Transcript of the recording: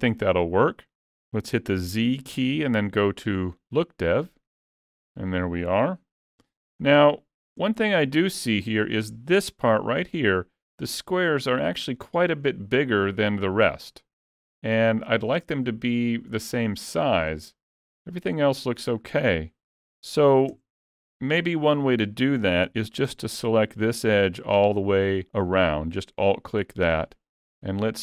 think that'll work. Let's hit the Z key and then go to Look Dev. And there we are. Now, one thing I do see here is this part right here. The squares are actually quite a bit bigger than the rest. And I'd like them to be the same size. Everything else looks okay. So maybe one way to do that is just to select this edge all the way around. Just Alt-click that. And let's